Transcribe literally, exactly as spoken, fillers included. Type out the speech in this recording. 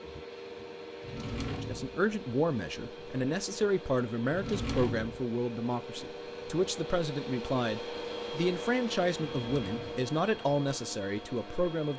as an urgent war measure and a necessary part of America's program for world democracy, to which the President replied, "The enfranchisement of women is not at all necessary to a program of